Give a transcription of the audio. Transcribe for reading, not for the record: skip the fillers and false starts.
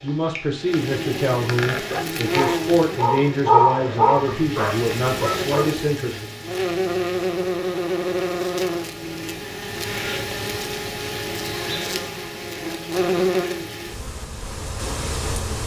You must perceive, Mr. Calhoun, if your sport endangers the lives of other people, you have not the slightest interest.